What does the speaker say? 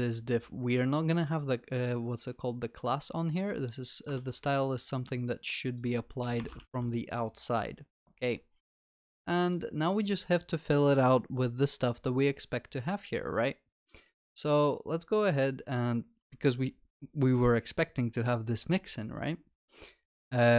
this div. We are not gonna have the what's it called, the class on here. This is the style is something that should be applied from the outside. Okay, and now we just have to fill it out with the stuff that we expect to have here, right? So let's go ahead, and because we were expecting to have this mix in, right?